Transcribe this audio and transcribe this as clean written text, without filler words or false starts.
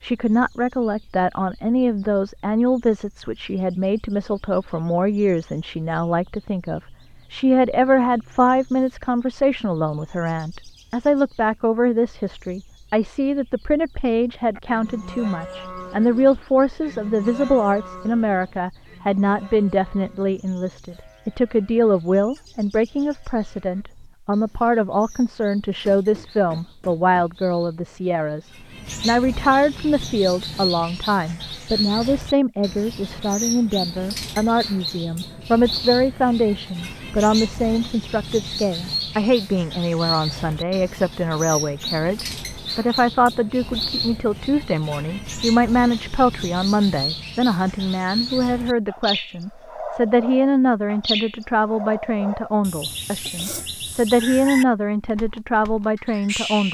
She could not recollect that on any of those annual visits which she had made to Mistletoe for more years than she now liked to think of, she had ever had 5 minutes' conversation alone with her aunt. As I look back over this history, I see that the printed page had counted too much, and the real forces of the visible arts in America had not been definitely enlisted. It took a deal of will and breaking of precedent on the part of all concerned to show this film The Wild Girl of the Sierras, and I retired from the field a long time. But now this same Eggers is starting in Denver an art museum from its very foundations, but on the same constructive scale. I hate being anywhere on Sunday except in a railway carriage, but if I thought the Duke would keep me till Tuesday morning, we might manage Peltry on Monday. Then a hunting man, who had heard the question, said that he and another intended to travel by train to Oundle.